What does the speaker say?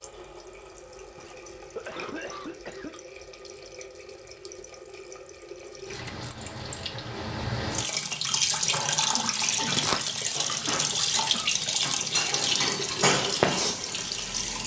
(no speech)